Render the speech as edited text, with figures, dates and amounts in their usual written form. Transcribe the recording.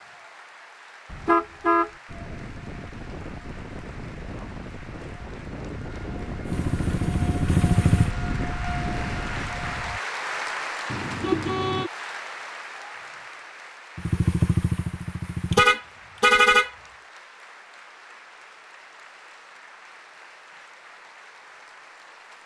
(no speech)